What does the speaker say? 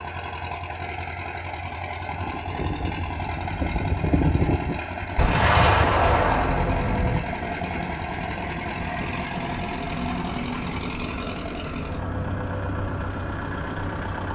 (no speech)